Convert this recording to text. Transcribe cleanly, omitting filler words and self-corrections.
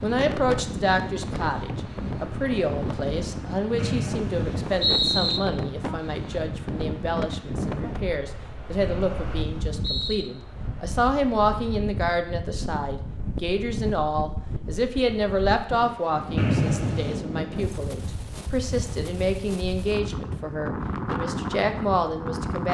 When I approached the doctor's cottage, a pretty old place, on which he seemed to have expended some money, if I might judge from the embellishments and repairs that had the look of being just completed, I saw him walking in the garden at the side, gaiters and all, as if he had never left off walking since the days of my pupilage. He persisted in making the engagement for her, and Mr. Jack Maldon was to come back